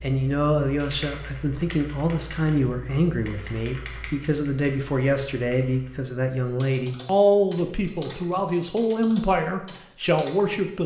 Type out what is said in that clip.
And you know, Alyosha, I've been thinking all this time you were angry with me because of the day before yesterday, because of that young lady. All the people throughout his whole empire shall worship the